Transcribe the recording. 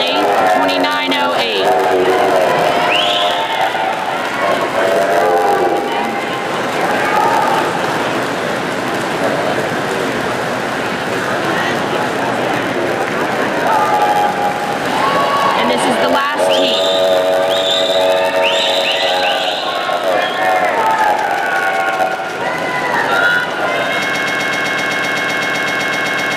(no speech)